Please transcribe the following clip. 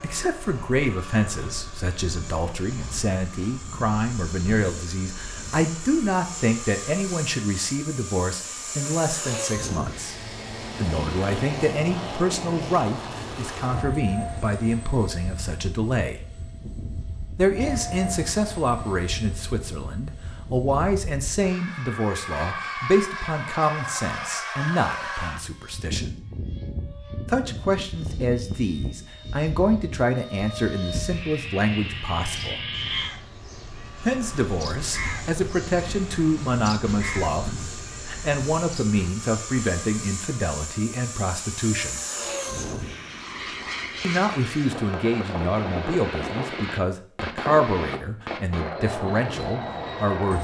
Except for grave offenses, such as adultery, insanity, crime, or venereal disease, I do not think that anyone should receive a divorce in less than 6 months. Nor do I think that any personal right is contravened by the imposing of such a delay. There is in successful operation in Switzerland a wise and sane divorce law based upon common sense and not upon superstition. Such questions as these I am going to try to answer in the simplest language possible. Hence divorce as a protection to monogamous love and one of the means of preventing infidelity and prostitution. Do not refuse to engage in the automobile business because the carburetor and the differential are worth